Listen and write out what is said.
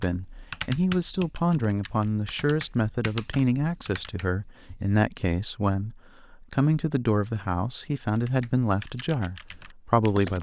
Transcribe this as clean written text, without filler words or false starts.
been, and he was still pondering upon the surest method of obtaining access to her in that case when, coming to the door of the house, he found it had been left ajar, probably by